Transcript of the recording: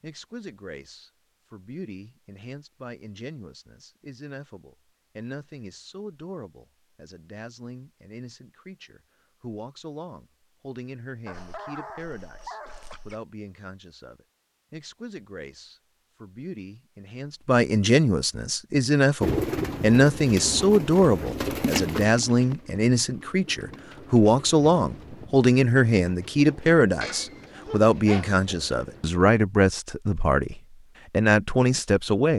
Exquisite grace, for beauty enhanced by ingenuousness, is ineffable, and nothing is so adorable as a dazzling and innocent creature who walks along, holding in her hand the key to paradise without being conscious of it. Exquisite grace, for beauty enhanced by ingenuousness, is ineffable, and nothing is so adorable as a dazzling and innocent creature who walks along, holding in her hand the key to paradise without being conscious of it. Is right abreast the party, and not 20 steps away.